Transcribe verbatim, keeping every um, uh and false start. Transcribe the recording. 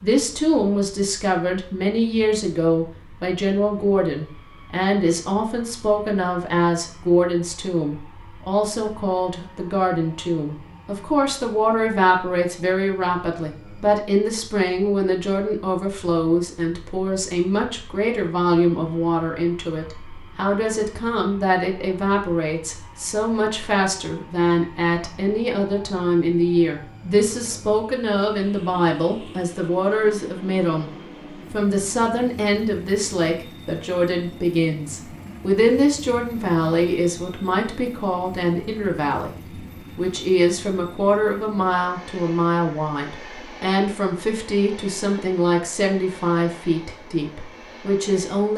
This tomb was discovered many years ago by General Gordon and is often spoken of as Gordon's tomb, also called the Garden Tomb. Of course, the water evaporates very rapidly, but in the spring, when the Jordan overflows and pours a much greater volume of water into it, how does it come that it evaporates so much faster than at any other time in the year? This is spoken of in the Bible as the waters of Merom. From the southern end of this lake, the Jordan begins. Within this Jordan Valley is what might be called an inner valley, which is from a quarter of a mile to a mile wide, and from fifty to something like seventy-five feet deep, which is only